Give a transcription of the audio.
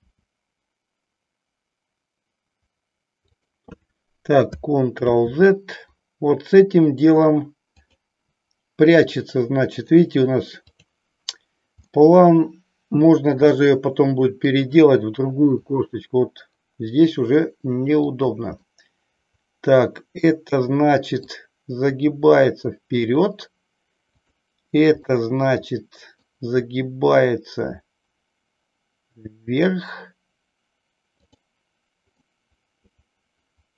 Так, Ctrl-Z. Вот с этим делом прячется, значит, видите, у нас план, можно даже ее потом будет переделать в другую косточку. Вот здесь уже неудобно. Так, это значит загибается вперед. Это значит загибается вверх.